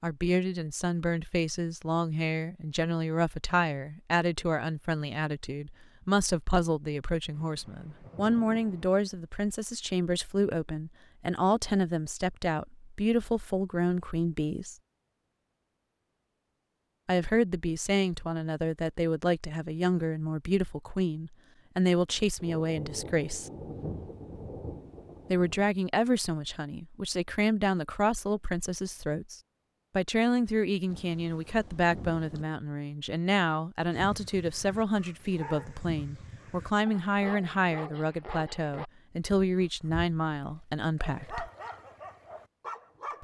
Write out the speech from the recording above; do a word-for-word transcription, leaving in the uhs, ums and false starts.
Our bearded and sunburned faces, long hair, and generally rough attire, added to our unfriendly attitude, must have puzzled the approaching horsemen. One morning the doors of the princess's chambers flew open, and all ten of them stepped out, beautiful full-grown queen bees. I have heard the bees saying to one another that they would like to have a younger and more beautiful queen, and they will chase me away in disgrace. They were dragging ever so much honey, which they crammed down the cross little princesses' throats. By trailing through Egan Canyon, we cut the backbone of the mountain range, and now, at an altitude of several hundred feet above the plain, we're climbing higher and higher the rugged plateau until we reach Nine Mile and Unpacked.